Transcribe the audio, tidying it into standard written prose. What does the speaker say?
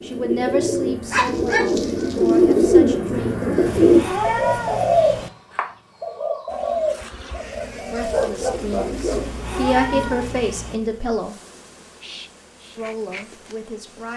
She would never sleep so well or have such a dream. Breathless dreams. Thea hid her face in the pillow. Rollo, with his bright